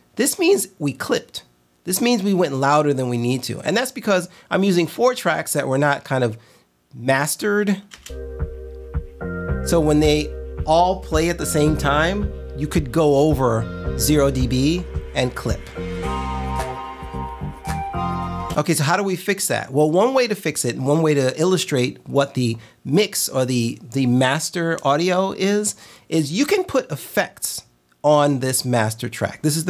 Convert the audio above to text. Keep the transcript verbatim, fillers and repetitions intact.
This means we clipped. This means we went louder than we need to. And that's because I'm using four tracks that were not kind of mastered. So when they all play at the same time, you could go over zero D B and clip. Okay, so how do we fix that? Well, one way to fix it, and one way to illustrate what the mix or the, the master audio is, is you can put effects on this master track. This is the